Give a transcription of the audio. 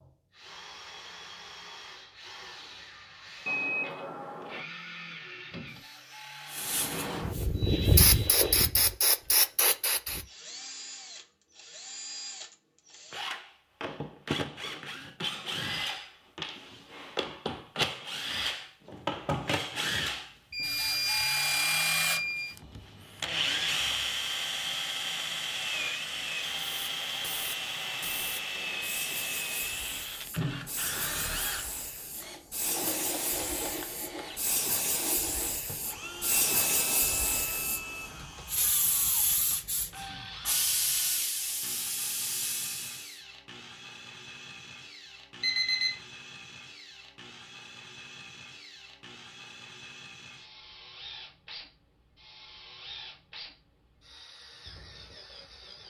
(no speech)